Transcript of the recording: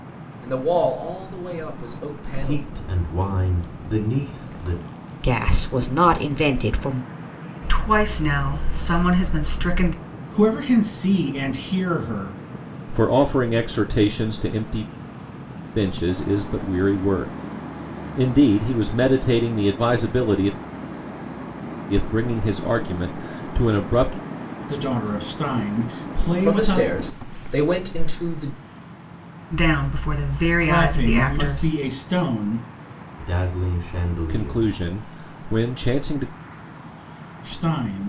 And the wall all the way up was oak paneled. Heat and wine beneath the... Gas was not invented from... Twice now, someone has been stricken. Whoever can see and hear her. For offering exhortations to empty benches is but weary work. Indeed, he was meditating the advisability of bringing his argument to an abrupt... The daughter of Stein played from the stairs. They went into the... Down before the very eyes of the actors. Must be a stone. Dazzling chandelier. Conclusion, when chancing to... Stein